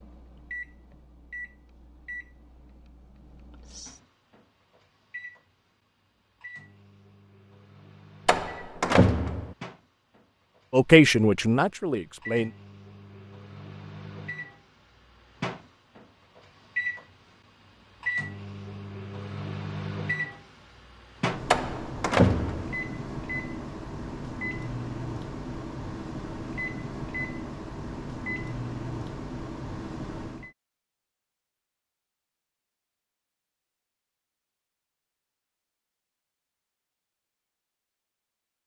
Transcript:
Location, which naturally explains.